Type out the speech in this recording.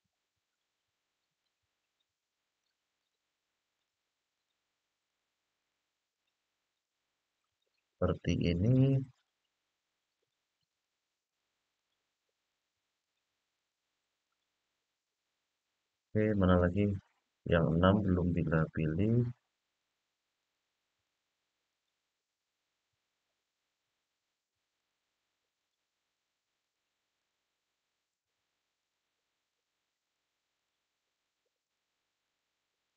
Seperti ini. Oke, mana lagi? Yang 6 belum pilih.